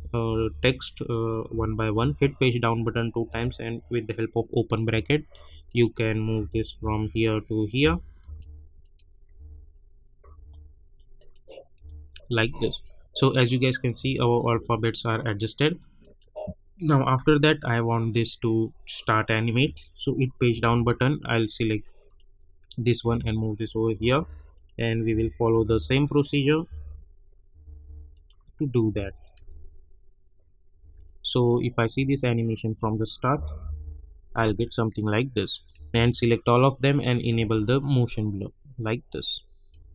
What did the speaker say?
text one by one. Hit page down button 2 times, and with the help of open bracket you can move this from here to here like this. So as you guys can see, our alphabets are adjusted. Now after that I want this to start animate, so hit page down button, I'll select this one and move this over here, and we will follow the same procedure to do that. So if I see this animation from the start, I'll get something like this, and select all of them and enable the motion blur like this.